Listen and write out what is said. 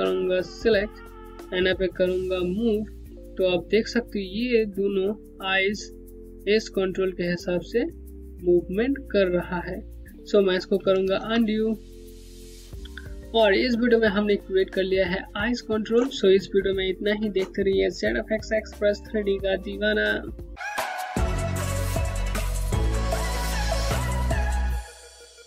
करूँगा select and यहाँ पे करूँगा मूव, तो आप देख सकते हो ये दोनों आइज एस कंट्रोल के हिसाब से मूवमेंट कर रहा है। सो मैं इसको करूँगा अनड्यू। और इस वीडियो में हमने क्रिएट कर लिया है आइज कंट्रोल। सो इस वीडियो में इतना ही, देखते रहिए ZFX एक्सप्रेस 3D का दीवाना।